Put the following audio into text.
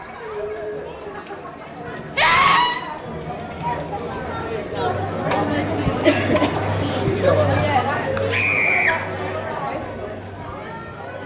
(no speech)